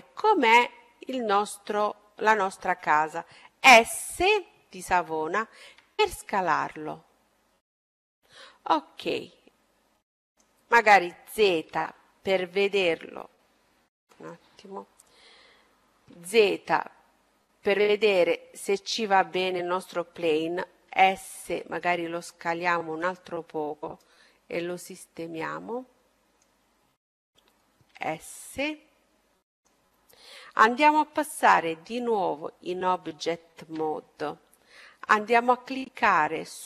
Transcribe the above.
com'è la nostra casa. S di Savona per scalarlo. Ok, magari Z per vederlo. Un attimo. Z per vedere se ci va bene il nostro plane. S magari lo scaliamo un altro poco e lo sistemiamo. S. Andiamo a passare di nuovo in Object Mode. Andiamo a cliccare